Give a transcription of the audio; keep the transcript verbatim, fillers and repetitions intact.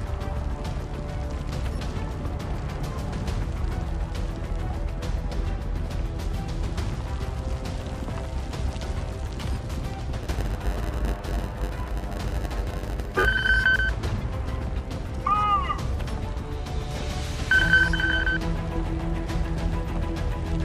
(no speech)